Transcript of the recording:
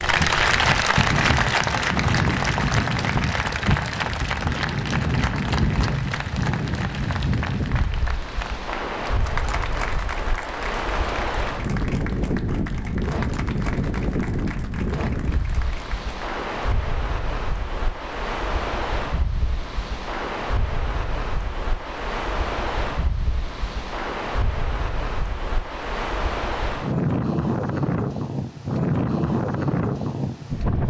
(no speech)